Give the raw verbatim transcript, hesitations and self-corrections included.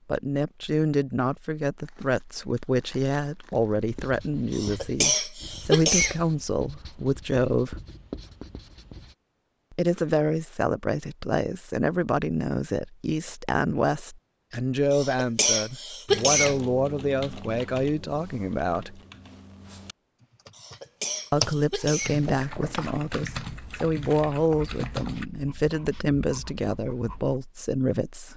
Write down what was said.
But Neptune did not forget the threats with which he had already threatened Ulysses, so he took counsel with Jove. It is a very celebrated place, and everybody knows it, east and west. And Jove answered, "What, O Lord of the Earthquake, are you talking about?" While Calypso came back with some augers, so he bored holes with them and fitted the timbers together with bolts and rivets.